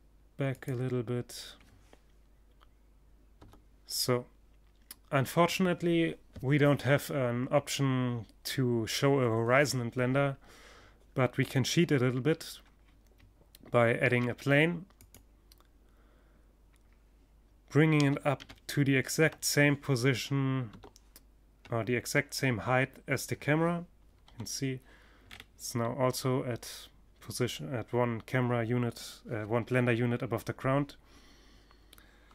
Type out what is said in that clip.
back a little bit. So, unfortunately, we don't have an option to show a horizon in Blender, but we can cheat a little bit by adding a plane, bringing it up to the exact same position or the exact same height as the camera. You can see it's now also at position at one camera unit, one Blender unit above the ground.